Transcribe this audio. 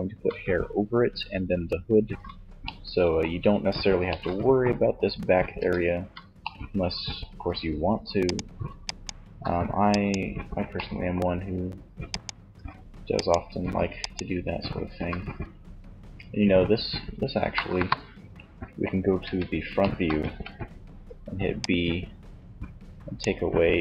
going to put hair over it and then the hood, so you don't necessarily have to worry about this back area unless of course you want to. I personally am one who does often like to do that sort of thing. You know, this actually, we can go to the front view and hit B and take away